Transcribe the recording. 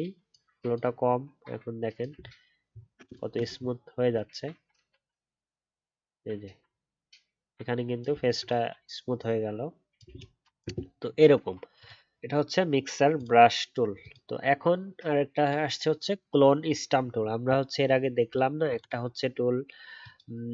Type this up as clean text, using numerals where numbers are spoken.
ফ্লোটা কম, এখন দেখেন কত স্মুথ হয়ে যাচ্ছে। এই যে এখানে কিন্তু ফেসটা স্মুথ হয়ে গেল। তো এরকম, এটা হচ্ছে মিক্সার ব্রাশ টুল। তো এখন আরেকটা আসছে হচ্ছে ক্লোন স্টাম্প টুল। আমরা হচ্ছে এর আগে দেখলাম না, একটা হচ্ছে টুল